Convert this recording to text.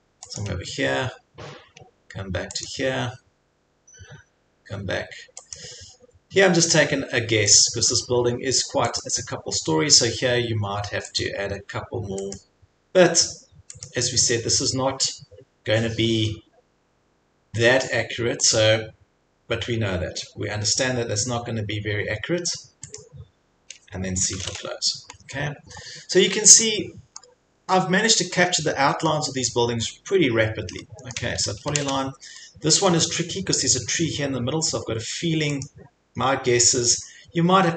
So I'm over here, come back to here, come back. Here I'm just taking a guess because this building is it's a couple stories, so here you might have to add a couple more. But as we said, this is not going to be that accurate, but we know that. We understand that that's not going to be very accurate. And then C for close. Okay, so you can see I've managed to capture the outlines of these buildings pretty rapidly. Okay, so polyline. This one is tricky because there's a tree here in the middle, so I've got a feeling, my guess is you might have